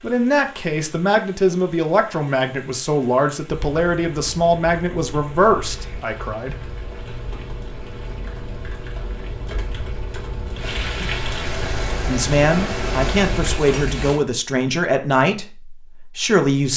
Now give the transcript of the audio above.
But in that case, the magnetism of the electromagnet was so large that the polarity of the small magnet was reversed, I cried. Miss Van, I can't persuade her to go with a stranger at night. Surely you